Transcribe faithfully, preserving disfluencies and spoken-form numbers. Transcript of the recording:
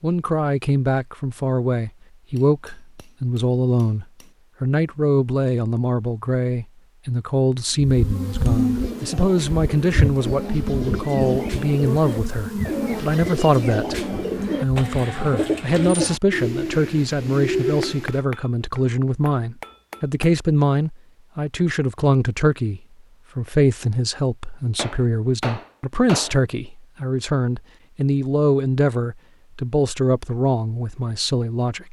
One cry came back from far away. He woke and was all alone. Her night robe lay on the marble grey, and the cold sea maiden was gone. I suppose my condition was what people would call being in love with her, but I never thought of that. I only thought of her. I had not a suspicion that Turkey's admiration of Elsie could ever come into collision with mine. Had the case been mine, I too should have clung to Turkey, for faith in his help and superior wisdom. But Prince Turkey, I returned, in the low endeavor to bolster up the wrong with my silly logic.